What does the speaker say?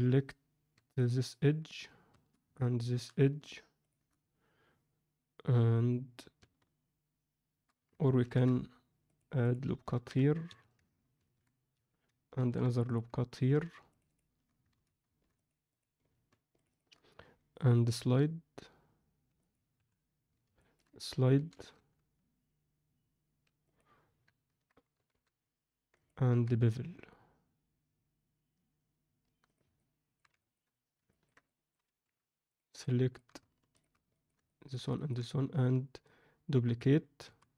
select this edge and this edge, and or we can add loop cut here and another loop cut here and slide and the bevel. Select this one and this one and duplicate